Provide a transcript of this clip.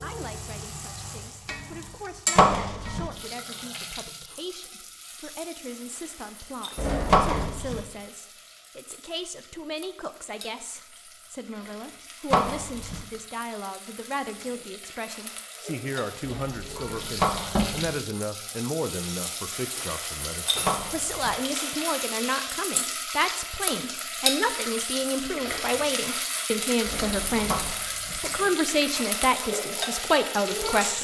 I like writing such things, but of course none of that short would ever do for publication, for editors insist on plot, so Priscilla says. It's a case of too many cooks, I guess, said Marilla, who had listened to this dialogue with a rather guilty expression. See, here are 200 silver pennies, and that is enough, and more than enough, for 6 drops of medicine. Priscilla and Mrs. Morgan are not coming. That's plain, and nothing is being improved by waiting. In hands for her friend. The conversation at that distance was quite out of the question.